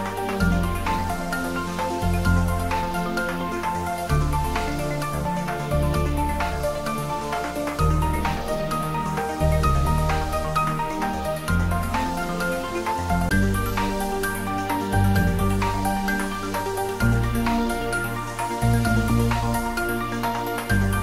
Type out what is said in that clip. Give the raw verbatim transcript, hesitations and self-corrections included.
(no speech)